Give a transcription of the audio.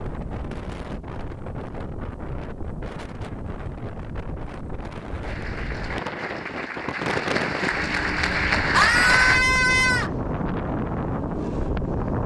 (no speech)